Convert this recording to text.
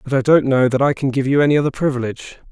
but I don't know that I can give you any other privilege.